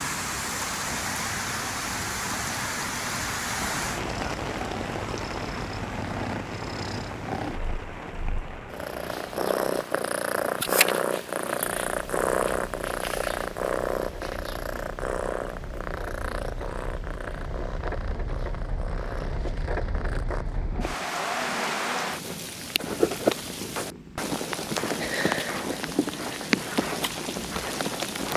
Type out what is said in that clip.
(no speech)